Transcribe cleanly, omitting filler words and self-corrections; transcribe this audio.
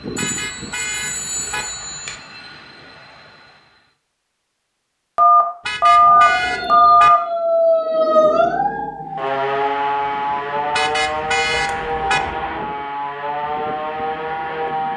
(no speech)